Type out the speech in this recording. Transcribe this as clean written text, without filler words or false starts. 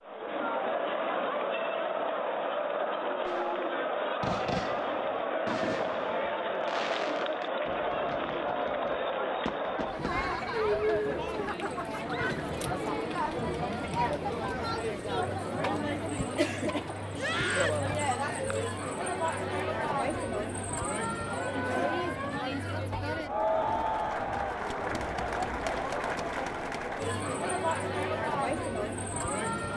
(no speech)